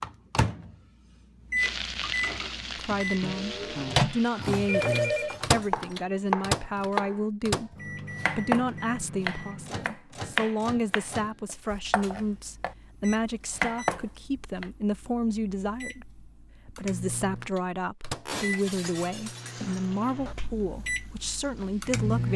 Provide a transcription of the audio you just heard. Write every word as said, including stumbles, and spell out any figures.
cried the gnome. Do not be angry. Everything that is in my power I will do. But do not ask the impossible. So long as the sap was fresh in the roots, the magic staff could keep them in the forms you desired. But as the sap dried up, they withered away, and the marble pool, which certainly did look very